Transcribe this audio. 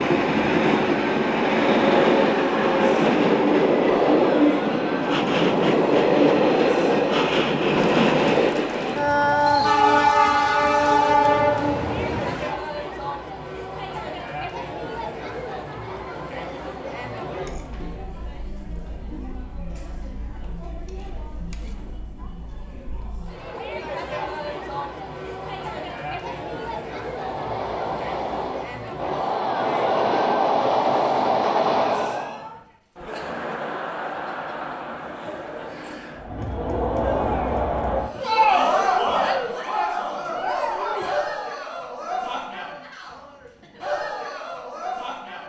Uh,